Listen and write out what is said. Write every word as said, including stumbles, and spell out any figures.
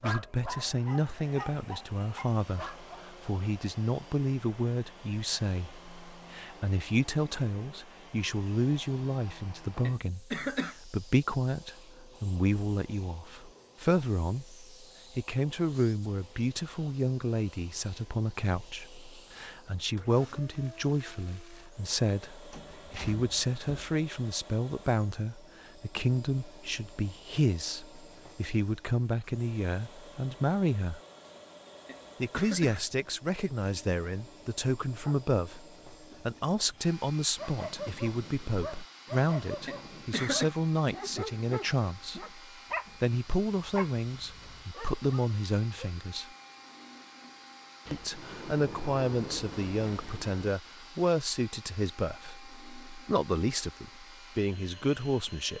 You had better say nothing about this to our father, for he does not believe a word you say. And if you tell tales, you shall lose your life into the bargain. But be quiet, and we will let you off." Further on, he came to a room where a beautiful young lady sat upon a couch, and she welcomed him joyfully, and said, if he would set her free from the spell that bound her, the kingdom should be his, if he would come back in a year and marry her. The ecclesiastics recognized therein the token from above, and asked him on the spot if he would be pope. Round it he saw several knights sitting in a trance. Then he pulled off their rings and put them on his own fingers. And acquirements of the young pretender were suited to his birth, not the least of them being his good horsemanship,